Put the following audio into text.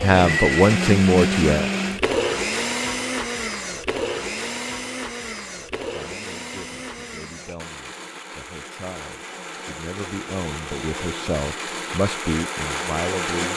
have but one thing more to add. Her child should never be owned but with herself must be inviolably